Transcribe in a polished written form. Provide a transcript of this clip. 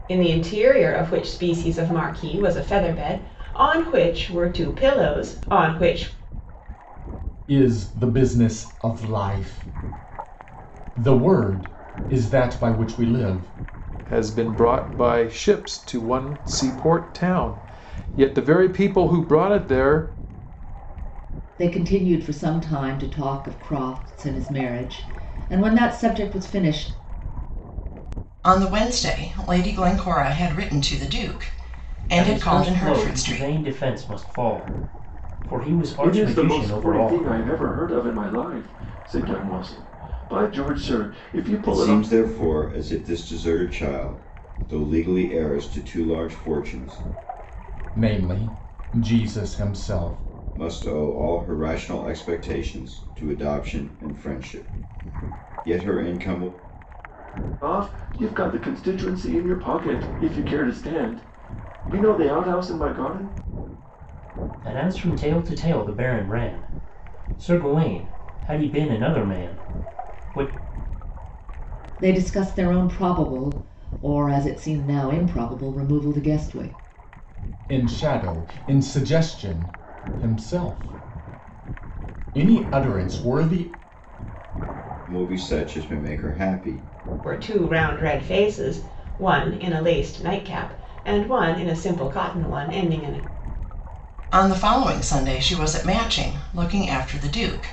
in the interior of which species of marquee was a feather bed, on which were 2 pillows, on which is the business of life. The word is that by which we live, has been brought by ships to one seaport town. Yet the very people who brought it there... They continued for some time to talk of Crofts and his marriage, and when that subject was finished... On the Wednesday, Lady Glencora had written to the Duke, and had called in Hertford Street. Vain defense must fall, for he was archmagician over all. It is the most thing I ever heard of in my life, said young Russell. By George, sir, if you pull it seems therefore as if this deserted child, though legally heirs to 2 large fortunes, namely, Jesus himself, must owe all her rational expectations to adoption and friendship. Yet her income will... Off, you've got the constituency in your pocket, if you care to stand. You know the outhouse in my garden? And as from tale to tale the Baron ran, Sir Gawain, had he been another man, would... They discussed their own probable, or as it seemed now improbable, removal to Guestwick. In shadow, in suggestion, himself. Any utterance worthy... will be such as may make her happy. Were 2 round red faces, one in a laced nightcap, and one in a simple cotton one ending in a... On the following Sunday she was at Matching, looking after the Duke.